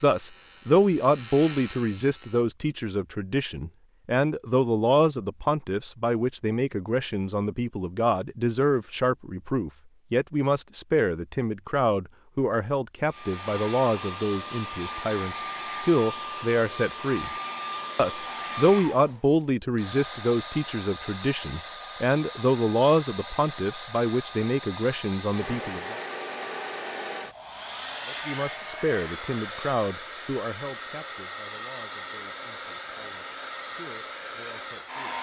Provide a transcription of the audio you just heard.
Thus, though we ought boldly to resist those teachers of tradition, and though the laws of the pontiffs, by which they make aggressions on the people of God, deserve sharp reproof, yet we must spare the timid crowd who are held captive by the laws of those impious tyrants, till they are set free. Thus, though we ought boldly to resist those teachers of tradition, and though the laws of the pontiffs, by which they make aggressions on the people of God, yet we must spare the timid crowd who are held captive by the laws of those impious tyrants, till they are set free.